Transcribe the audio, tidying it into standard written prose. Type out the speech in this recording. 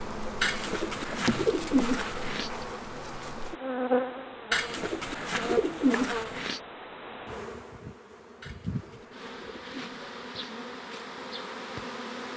(no speech)